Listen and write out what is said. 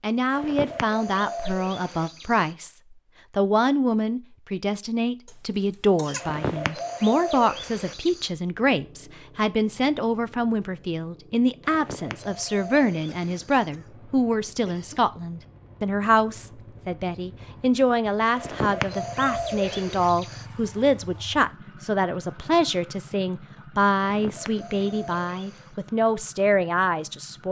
And now he had found that pearl above price, the one woman predestinate to be adored by him. More boxes of peaches and grapes had been sent over from Wimperfield in the absence of Sir Vernon and his brother, who were still in Scotland. "In her house," said Betty, enjoying a last hug of the fascinating doll whose lids would shut so that it was a pleasure to sing "Bye, sweet baby, bye," with no staring eyes to spoil